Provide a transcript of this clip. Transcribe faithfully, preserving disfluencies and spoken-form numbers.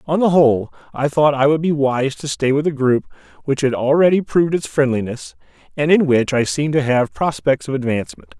On the whole, I thought I would be wise to stay with a group which had already proved its friendliness, and in which I seemed to have prospects of advancement.